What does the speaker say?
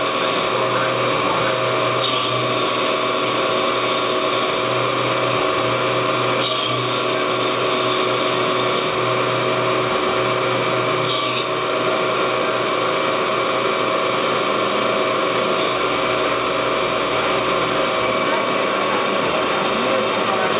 (no speech)